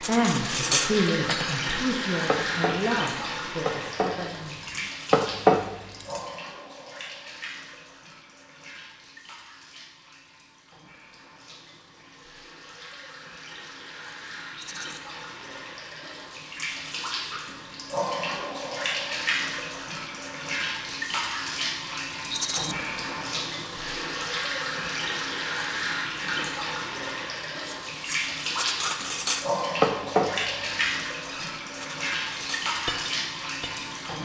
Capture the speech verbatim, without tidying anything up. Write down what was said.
And the feeling of enthusiasm and love for the southern